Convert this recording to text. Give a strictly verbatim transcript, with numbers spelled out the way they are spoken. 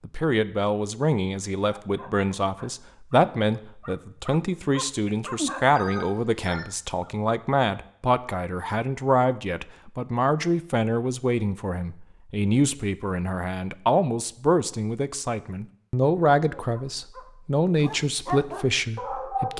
The period bell was ringing as he left Whitburn's office. That meant that the twenty-three students were scattering over the campus, talking like mad. Potgieter hadn't arrived yet, but Marjorie Fenner was waiting for him, a newspaper in her hand, almost bursting with excitement. No ragged crevice, no nature's split fissure. It